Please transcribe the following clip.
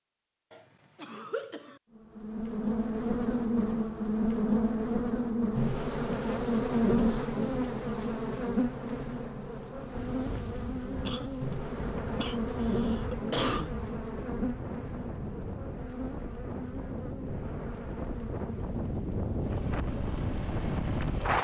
(no speech)